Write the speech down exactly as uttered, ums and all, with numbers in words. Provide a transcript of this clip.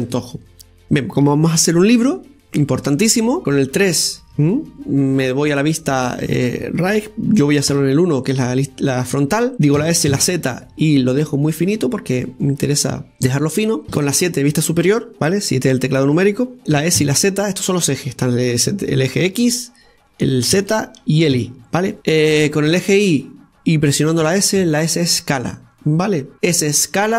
antojo. Bien, como vamos a hacer un libro, importantísimo, con el tres ¿Mm? me voy a la vista eh, Reich, yo voy a hacerlo en el uno, que es la, la frontal, digo la S, la Z y lo dejo muy finito porque me interesa dejarlo fino. Con la siete vista superior, ¿vale? siete del teclado numérico, la S y la Z, estos son los ejes, están el, el eje X, el Z y el Y, ¿vale? Eh, con el eje Y y presionando la S, la S es escala, ¿vale? S escala